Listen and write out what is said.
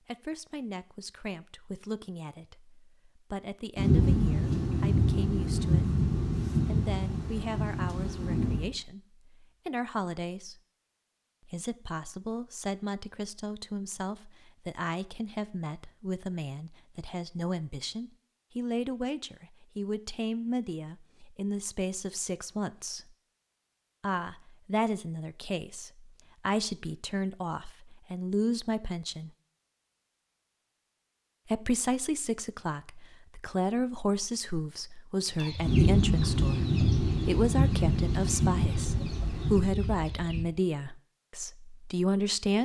At first my neck was cramped with looking at it, but at the end of a year I became used to it. And then we have our hours of recreation and our holidays. Is it possible, said Monte Cristo to himself, that I can have met with a man that has no ambition? He laid a wager he would tame Medea in the space of 6 months. Ah, that is another case. I should be turned off and lose my pension. At precisely 6 o'clock, the clatter of horses' hooves was heard at the entrance door. It was our captain of Spahis, who had arrived on Medea. Do you understand?